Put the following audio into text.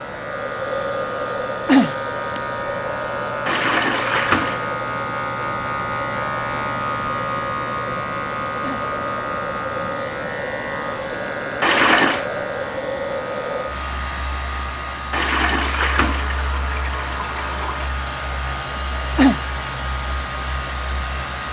(no speech)